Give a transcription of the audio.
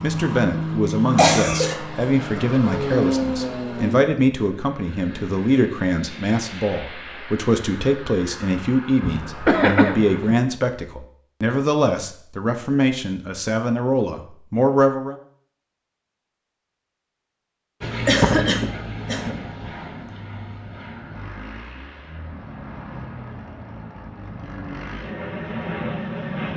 Mr. Bennet, who was among the guests, having forgiven my carelessness, invited me to accompany him to the Liederkranz masked ball, which was to take place in a few evenings, and would be a grand spectacle. Nevertheless, the Reformation of Savonarola, more reverent